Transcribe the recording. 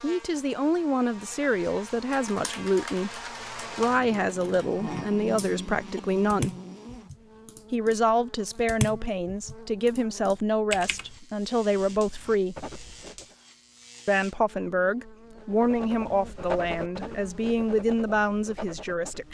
Wheat is the only one of the cereals that has much gluten. Rye has a little, and the others practically none. He resolved to spare no pains, to give himself no rest, until they were both free. Van Poffenburgh, warning him off the land as being within the bounds of his jurisdiction.